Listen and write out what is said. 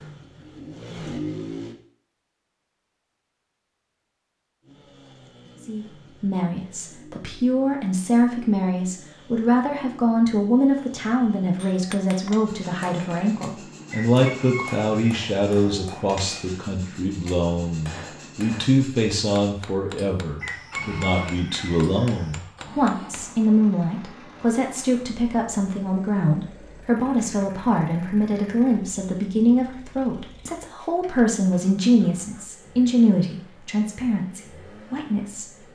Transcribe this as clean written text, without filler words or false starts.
Marius, the pure and seraphic Marius, would rather have gone to a woman of the town than have raised Cosette's robe to the height of her ankle. And like the cloudy shadows across the country blown, we two face on forever, but not we two alone. Once, in the moonlight, Cosette stooped to pick up something on the ground. Her bodice fell apart and permitted a glimpse of the beginning of her throat. Cosette's whole person was ingenuity, transparency, whiteness,